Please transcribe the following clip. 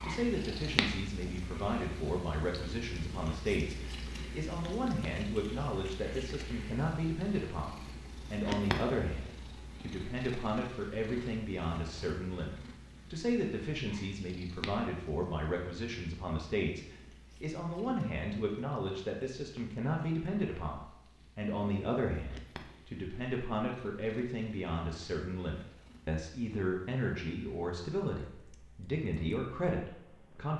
You say that deficiencies may be provided for by requisitions upon the states is on the one hand to acknowledge that this system cannot be depended upon, and on the other hand, to depend upon it for everything beyond a certain limit. To say that deficiencies may be provided for by requisitions upon the states is on the one hand to acknowledge that this system cannot be depended upon, and on the other hand, to depend upon it for everything beyond a certain limit, as either energy or stability, dignity or credit,